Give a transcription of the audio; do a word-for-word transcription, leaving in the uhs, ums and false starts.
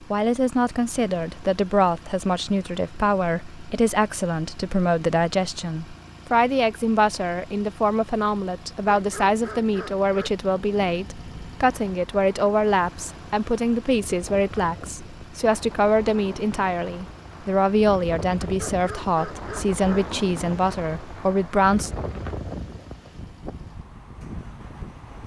While it is not considered that the broth has much nutritive power, it is excellent to promote the digestion. Fry the eggs in butter in the form of an omelette about the size of the meat over which it will be laid, cutting it where it overlaps and putting the pieces where it lacks, so as to cover the meat entirely. The ravioli are then to be served hot, seasoned with cheese and butter, or with brown